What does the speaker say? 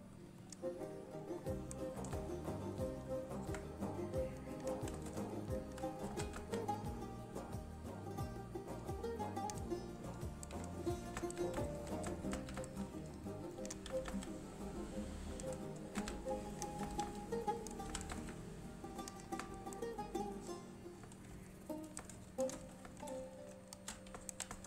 (no speech)